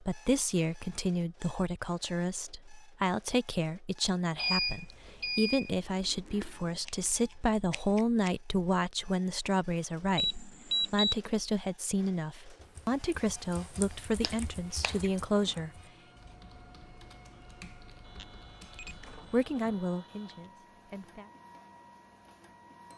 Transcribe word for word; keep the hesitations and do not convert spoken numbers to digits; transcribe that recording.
But this year, continued the horticulturist, I'll take care it shall not happen, even if I should be forced to sit by the whole night to watch when the strawberries are ripe. Monte Cristo had seen enough. Monte Cristo looked for the entrance to the enclosure. Working on willow hinges and fat